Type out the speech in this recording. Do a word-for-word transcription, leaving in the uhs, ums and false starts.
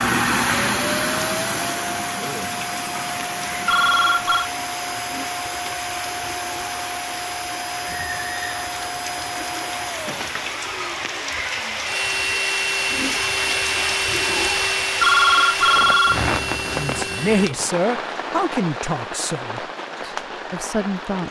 Nay, sir, how can you talk so? Of sudden thought